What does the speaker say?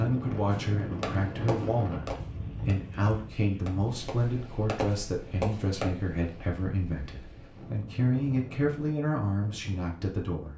None could watch her and cracked her walnut, and out came the most splendid court dress that any dressmaker had ever invented. Then carrying it carefully in her arms she knocked at the door.